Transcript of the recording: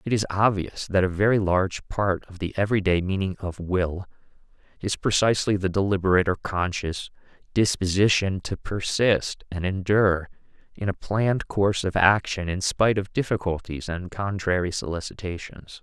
It is obvious that a very large part of the everyday meaning of will is precisely the deliberate or conscious disposition to persist and endure in a planned course of action in spite of difficulties and contrary solicitations.